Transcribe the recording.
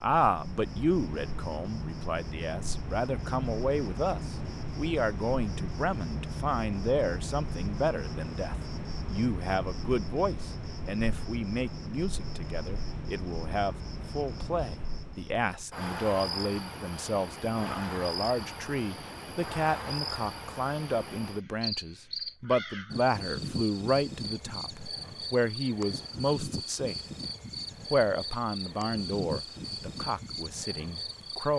"Ah, but you, Redcomb," replied the ass, "rather come away with us. We are going to Bremen to find there something better than death. You have a good voice, and if we make music together, it will have full play." The ass and the dog laid themselves down under a large tree. The cat and the cock climbed up into the branches, but the latter flew right to the top, where he was most safe, where upon the barn door the cock was sitting